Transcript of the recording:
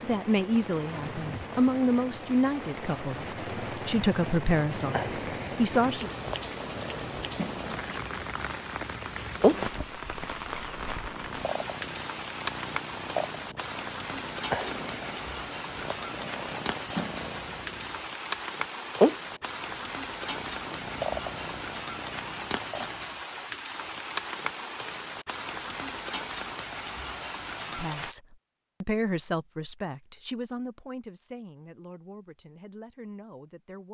That may easily happen among the most united couples. She took up her parasol. He saw she... Oh. Oh. Pass. To prepare her self-respect, she was on the point of saying that Lord Warburton had let her know that there was